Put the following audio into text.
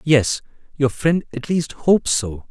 Yes, your friend at least hopes so.